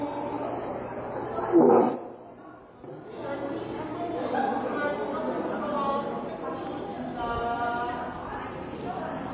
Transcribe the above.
(no speech)